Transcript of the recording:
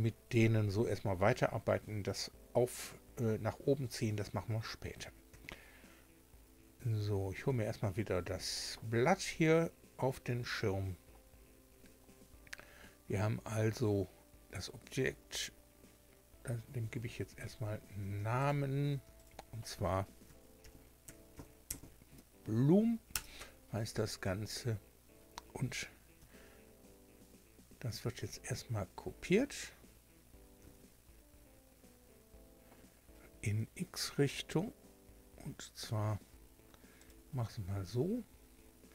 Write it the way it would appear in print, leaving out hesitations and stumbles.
mit denen so erstmal weiterarbeiten, das nach oben ziehen, das machen wir später. So, ich hole mir erstmal wieder das Blatt hier auf den Schirm. Wir haben also das Objekt, dem gebe ich jetzt erstmal einen Namen, und zwar Bloom heißt das Ganze, und das wird jetzt erstmal kopiert in X-Richtung, und zwar machen wir mal so.